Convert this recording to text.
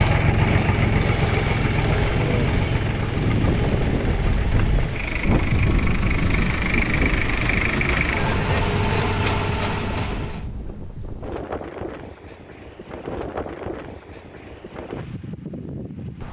(no speech)